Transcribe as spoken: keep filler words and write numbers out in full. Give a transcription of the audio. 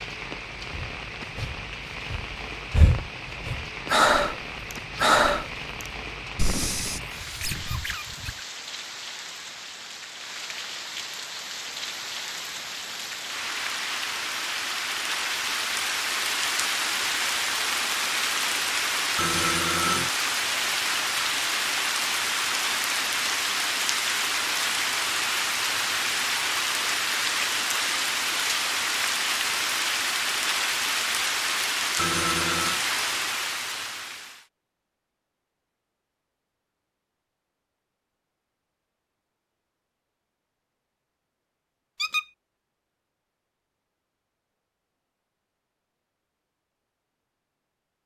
(no speech)